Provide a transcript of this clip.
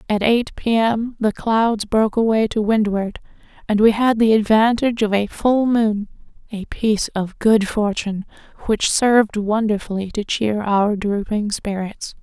At 8 p.m., the clouds broke away to windward, and we had the advantage of a full moon, a piece of good fortune which served wonderfully to cheer our drooping spirits.